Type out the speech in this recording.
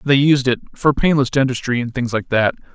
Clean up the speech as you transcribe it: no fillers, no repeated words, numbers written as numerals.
They used it for painless dentistry and things like that.